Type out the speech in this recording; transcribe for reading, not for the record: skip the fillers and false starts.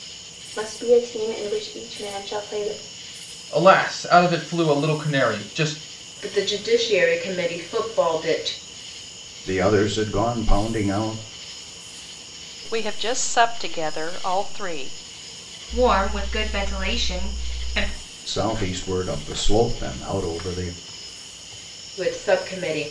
Must be a team in which each man shall play the... Alas, out of it flew a little canary, just... But the Judiciary Committee footballed it. The others had gone pounding out. We have just supped together, all three. Warm, with good ventilation, and... Southeastward up the slope and out over the... With subcommittee.